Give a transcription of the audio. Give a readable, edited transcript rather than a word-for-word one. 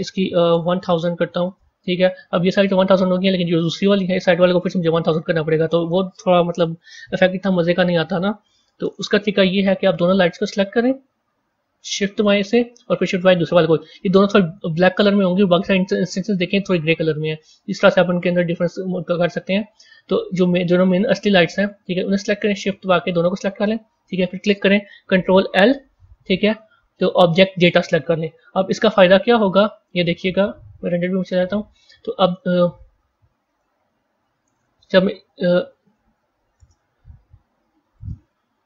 इसकी 1000 करता हूँ, ठीक है। अब ये साइड तो 1000 हो गई है, लेकिन जो दूसरी वाली है इस साइड वाले को फिर से मुझे 1000 करना पड़ेगा, तो वो थोड़ा मतलब इफेक्ट इतना मजे का नहीं आता ना। तो उसका तरीका ये है कि आप दोनों लाइट्स को सिलेक्ट करें, शिफ्ट वाई से, और फिर शिफ्ट वाई दूसरे वाले को, ये दोनों थोड़ा ब्लैक कलर में होंगे, बाकी सारे इंस्टेंसेस देखें थोड़ी ग्रे कलर में है। इस तरह से आप उनके अंदर डिफरेंस कर सकते हैं। तो जो मेन असली लाइट्स हैं, ठीक है, उन्हें सेलेक्ट करें, शिफ्ट दबा के दोनों को सिलेक्ट कर लें, ठीक है। फिर क्लिक करें कंट्रोल L, ठीक है, तो ऑब्जेक्ट डेटा सेलेक्ट कर लें। अब इसका फायदा क्या होगा ये देखिएगा, मैं रेंडर व्यू में चला जाता हूँ। तो अब जब